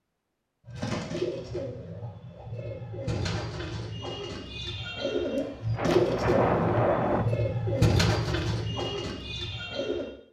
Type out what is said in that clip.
(no speech)